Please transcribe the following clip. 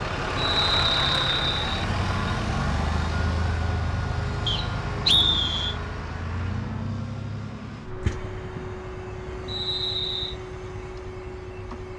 (no speech)